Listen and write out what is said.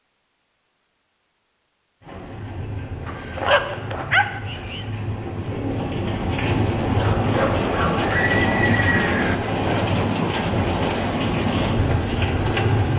(no speech)